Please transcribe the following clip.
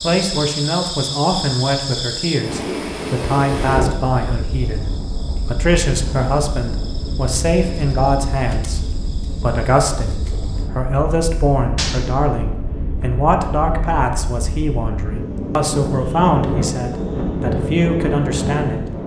The place where she knelt was often wet with her tears. The time passed by unheeded. Patricius, her husband, was safe in God's hands. But Augustine, her eldest born, her darling, in what dark paths was he wandering? It was so profound, he said, that few could understand it.